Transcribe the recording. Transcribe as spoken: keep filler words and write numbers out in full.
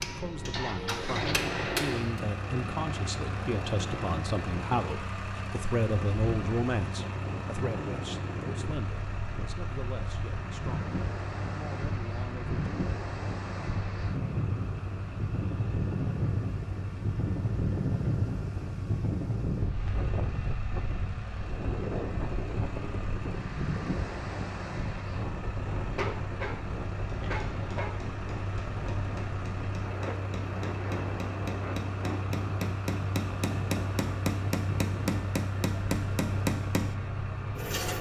Close the blind, crying, feeling that unconsciously he had touched upon something hallowed, the thread of an old romance, a thread which, though slender, was nevertheless yet strong.